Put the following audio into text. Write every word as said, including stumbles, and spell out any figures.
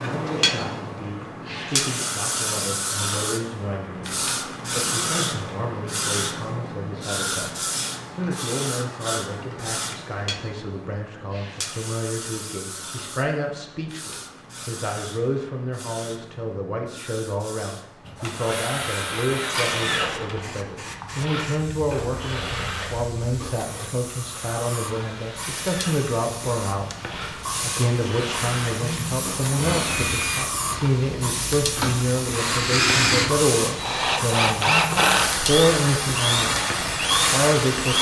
Speaking mathematics and motivating writers, but the person normally plays common for this side effect. Soon as the old man saw the wicked patch of sky in place of the branched columns so familiar to his gaze, he sprang up speechless. His eyes rose from their hollows till the whites showed all around. He fell back in a bluish brightness over the feathers. Then we turned to our working while the men sat smoking spat on the veranda, discussing the drop for an hour, at the end of which time they went to help someone else with the top, seeing it was supposed to be merely a foundation for a better world. So, uh, four innocent animals. While they took